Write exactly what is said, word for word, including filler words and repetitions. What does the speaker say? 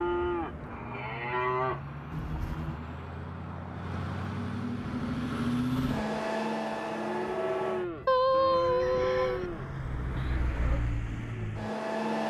(no speech)